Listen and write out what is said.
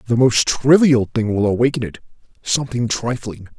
The most trivial thing will awaken it. Something trifling.